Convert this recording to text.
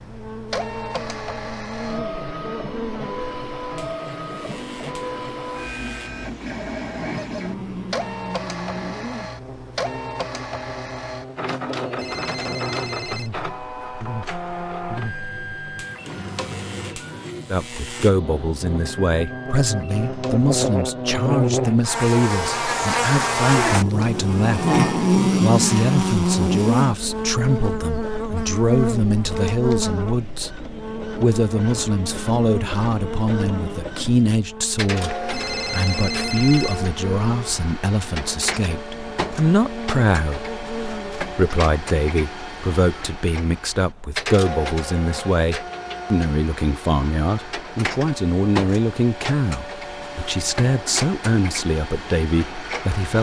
Up with go-bobbles in this way. Presently, the Muslims charged the misbelievers and outflanked them right and left, whilst the elephants and giraffes trampled them and drove them into the hills and woods, whither the Muslims followed hard upon them with their keen-edged sword, and but few of the giraffes and elephants escaped. "I'm not proud," replied Davy, provoked at being mixed up with go-bobbles in this way. Ordinary-looking farmyard, and quite an ordinary-looking cow, but she stared so earnestly up at Davy that he felt